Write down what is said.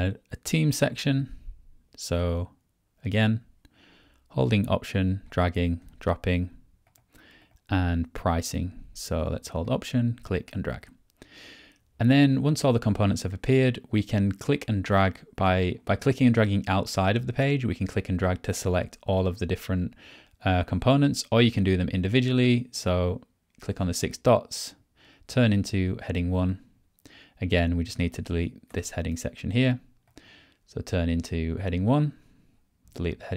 a team section. So again, holding Option, dragging, dropping, and pricing. So let's hold Option, click and drag. And then once all the components have appeared, we can click and drag by clicking and dragging outside of the page. We can click and drag to select all of the different components, or you can do them individually. So click on the 6 dots, turn into heading 1. Again, we just need to delete this heading section here. So turn into heading 1, delete the heading